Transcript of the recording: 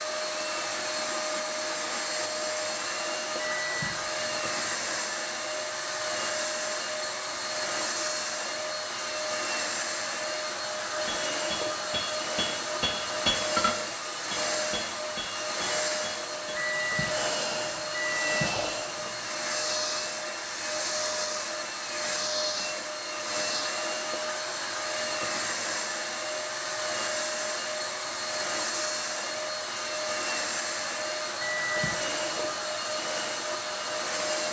(no speech)